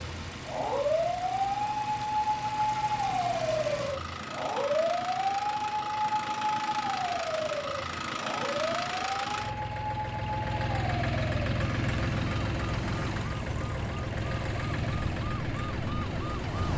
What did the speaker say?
(no speech)